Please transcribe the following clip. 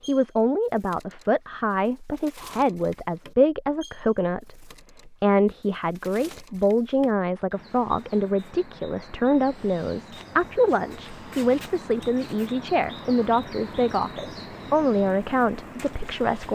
He was only about 1 foot high, but his head was as big as a coconut, and he had great bulging eyes like a frog and a ridiculous turned-up nose. After lunch, he went to sleep in the easy chair in the doctor's big office, only on account of the picturesque